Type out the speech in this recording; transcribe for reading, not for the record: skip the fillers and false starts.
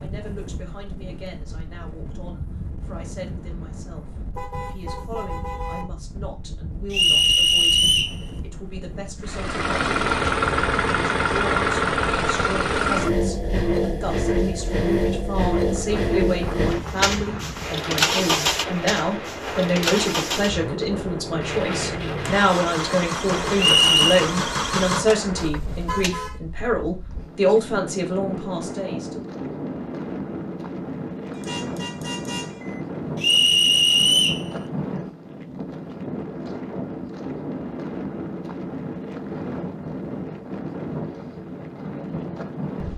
I never looked behind me again as I now walked on, for I said within myself, if he is following me, I must not and will not avoid him. It will be the best result of my presence, and thus at least remove it far and safely away from my family and my home. And now, when no motive of pleasure could influence my choice, now when I was going forth homeless and alone, in uncertainty, in grief, in peril, the old fancy of long past days